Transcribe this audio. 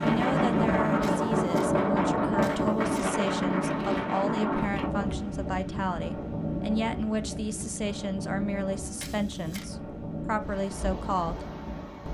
We know that there are diseases in which occur total cessations of all the apparent functions of vitality, and yet in which these cessations are merely suspensions, properly so called.